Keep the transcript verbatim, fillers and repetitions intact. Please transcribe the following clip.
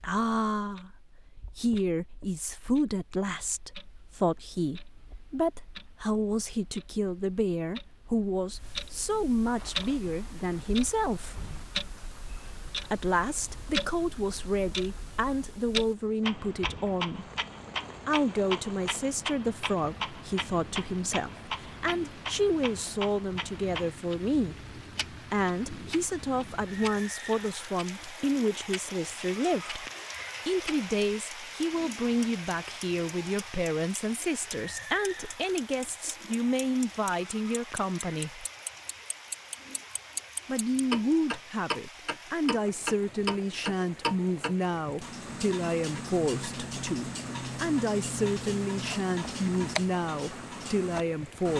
"Ah, here is food at last," thought he. But how was he to kill the bear, who was so much bigger than himself? At last the coat was ready, and the wolverine put it on. "I'll go to my sister the frog," he thought to himself, "and she will sew them together for me." And he set off at once for the swamp in which his sister lived. "In three days he will bring you back here with your parents and sisters, and any guests you may invite in your company." "But you would have it, and I certainly shan't move now till I am forced to. And I certainly shan't move now till I am forced